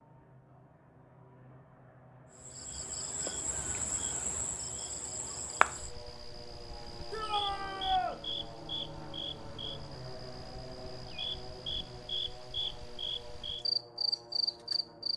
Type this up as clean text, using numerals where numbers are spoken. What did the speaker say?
(no speech)